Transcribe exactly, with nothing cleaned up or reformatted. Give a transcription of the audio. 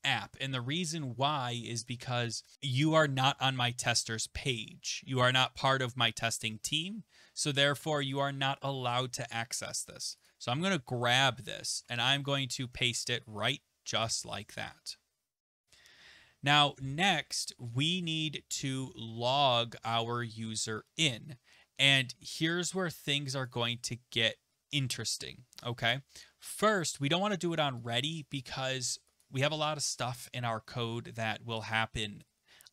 app. And the reason why is because you are not on my testers page. You are not part of my testing team. So therefore you are not allowed to access this. So I'm going to grab this and I'm going to paste it right just like that. Now, next we need to log our user in. And here's where things are going to get interesting. Okay. First, we don't want to do it on ready because we have a lot of stuff in our code that will happen